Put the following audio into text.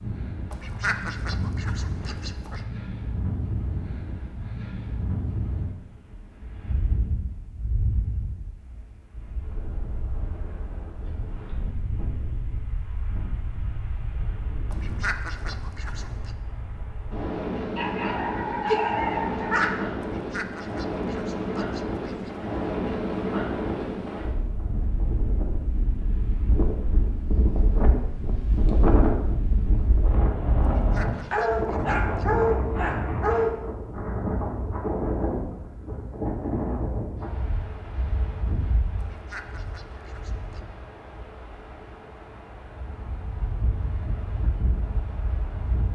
(no speech)